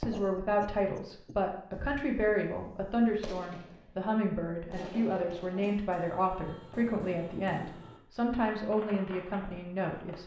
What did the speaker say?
Houses were without titles, but "A Country Burial", "A Thunderstorm", "The Hummingbird", and a few others were named by their author, frequently at the end, sometimes only in the accompanying note if